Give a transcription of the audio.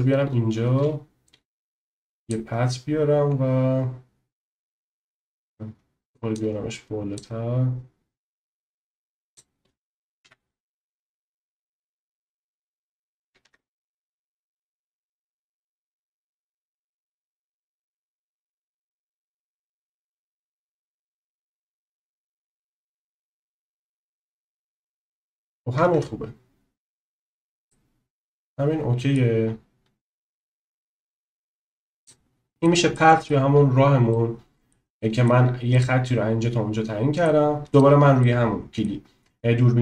بیارم اینجا یه پت بیارم و بیارمش بالاتر. و همین خوبه، همین اوکیه. این میشه پت روی همون راهمون که من یه خطی رو اینجا تا اونجا تعیین کردم. دوباره من روی همون کلید دوربین